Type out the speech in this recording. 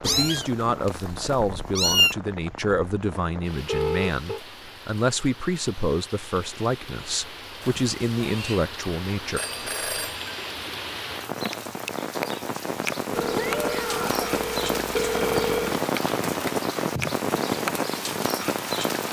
But these do not of themselves belong to the nature of the divine image in man, unless we presuppose the first likeness, which is in the intellectual nature.